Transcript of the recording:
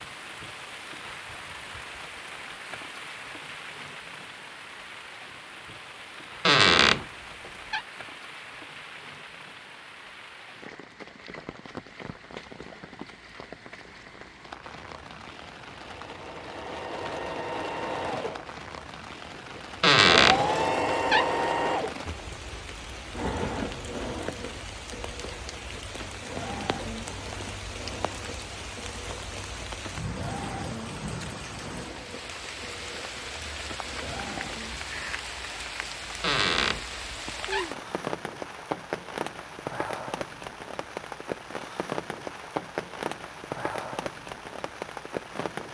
(no speech)